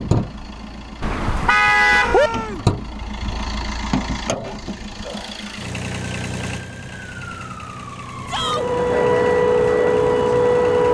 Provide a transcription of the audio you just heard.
(no speech)